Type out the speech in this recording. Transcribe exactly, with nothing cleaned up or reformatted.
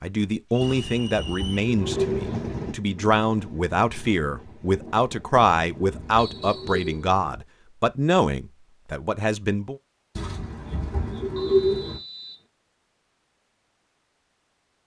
I do the only thing that remains to me, to be drowned without fear, without a cry, without upbraiding God, but knowing that what has been born